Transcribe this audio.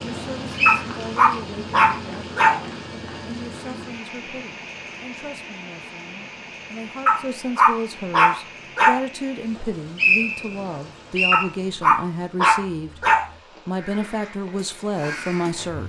Your services already awakened death, and your sufferings were pitied. And trust me, my friend, in a heart so sensible as hers, gratitude and pity lead to love, the obligation I had received. My benefactor was fled from my search.